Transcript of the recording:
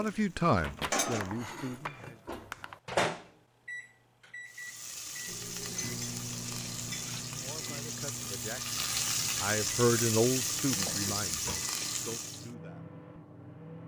a few times. I have heard an old student remind me, don't do that.